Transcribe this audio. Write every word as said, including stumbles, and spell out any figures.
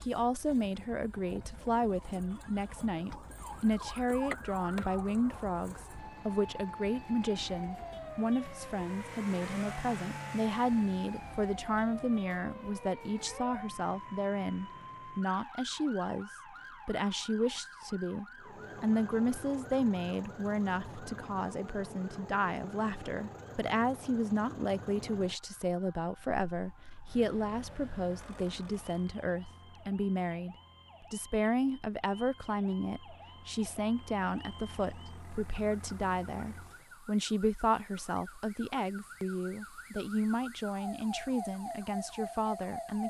He also made her agree to fly with him next night in a chariot drawn by winged frogs, of which a great magician, one of his friends, had made him a present. They had need, for the charm of the mirror was that each saw herself therein, not as she was, but as she wished to be, and the grimaces they made were enough to cause a person to die of laughter. But as he was not likely to wish to sail about forever, he at last proposed that they should descend to earth and be married. Despairing of ever climbing it, she sank down at the foot, prepared to die there, when she bethought herself of the eggs for you, that you might join in treason against your father and the